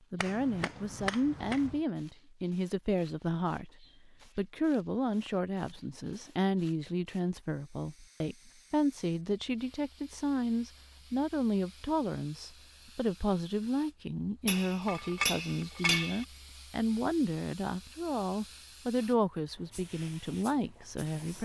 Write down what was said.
The baronet was sudden and vehement in his affairs of the heart, but curable on short absences and easily transferable. They fancied that she detected signs not only of tolerance, but of positive liking in her haughty cousin's demeanour, and wondered, after all, whether Dorcas was beginning to like Sir Harry